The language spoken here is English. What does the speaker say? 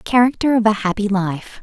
Character of a happy life.